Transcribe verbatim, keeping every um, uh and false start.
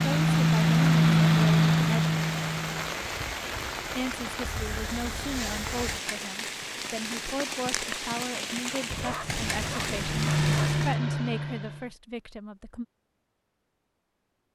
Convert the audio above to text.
Nancy's history was no sooner unfolded for him than he poured forth his power of mingled threats and execrations, threatened to make her the first victim of the com